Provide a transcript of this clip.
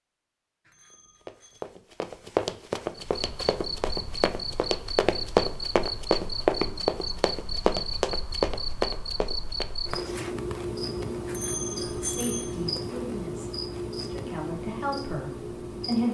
Safety, goodness, Mr. Keller to help her, and had